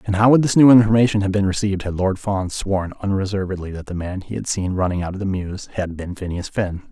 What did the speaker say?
And how would this new information have been received had Lord Fawn sworn unreservedly that the man he had seen running out of the mews had been Phineas Finn?